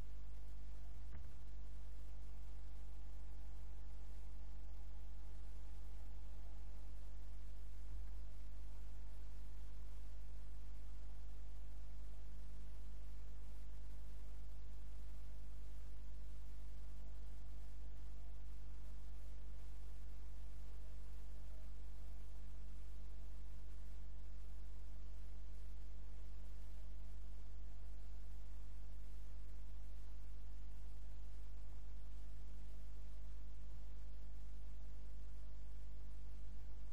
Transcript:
(no speech)